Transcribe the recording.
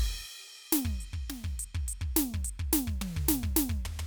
(no speech)